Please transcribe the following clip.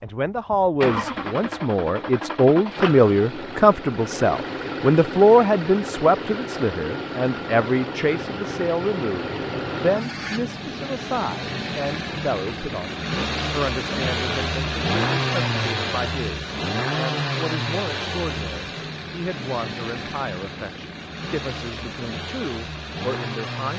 And when the hall was once more its old, familiar, comfortable self, when the floor had been swept of its litter, and every trace of the sail removed, then Miss Priscilla sighed, and Bellew put on her understanding that the by his, and what is more extraordinary, he had won her entire affection. Differences between the two were in their fine